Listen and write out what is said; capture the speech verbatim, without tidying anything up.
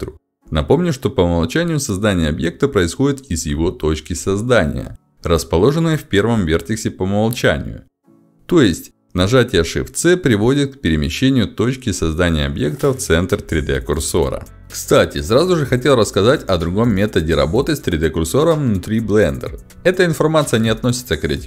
true. Напомню, что по умолчанию создание объекта происходит из его точки создания, расположенной в первом вертексе по умолчанию. То есть, нажатие Shift-C приводит к перемещению точки создания объекта в центр три дэ курсора. Кстати, сразу же хотел рассказать о другом методе работы с три дэ курсором внутри Blender. Эта информация не относится к Creative